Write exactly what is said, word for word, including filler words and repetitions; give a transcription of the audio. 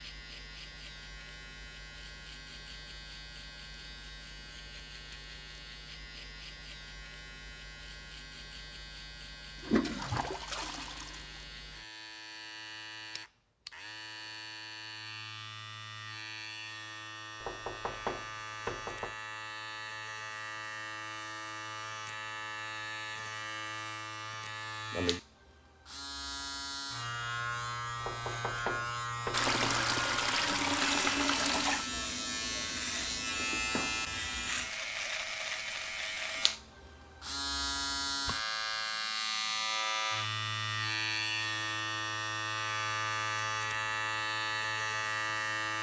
Dale.